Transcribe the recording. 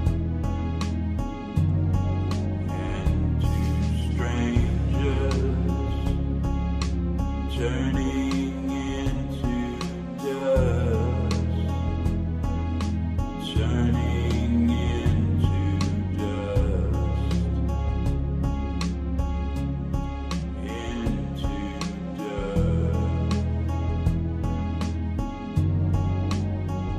(no speech)